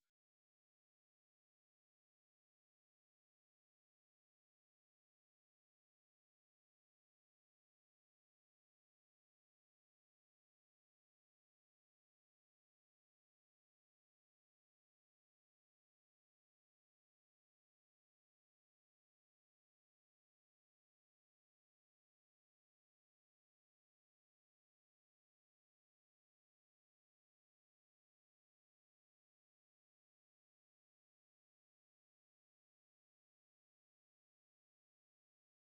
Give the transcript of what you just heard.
(no speech)